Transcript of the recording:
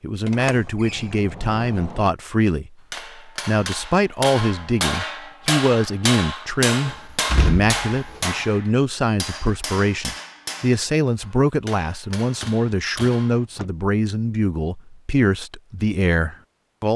It was a matter to which he gave time and thought freely. Now, despite all his digging, he was again trim, immaculate, and showed no signs of perspiration. The assailants broke at last, and once more the shrill notes of the brazen bugle pierced the air.